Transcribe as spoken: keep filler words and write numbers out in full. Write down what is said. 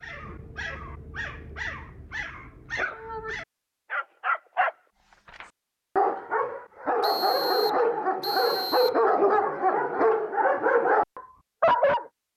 (no speech)